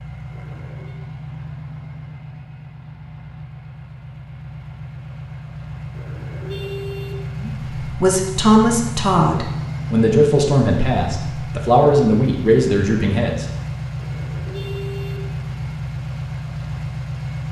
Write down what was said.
Was Thomas Todd. When the dreadful storm had passed, the flowers and the wheat raised their drooping heads.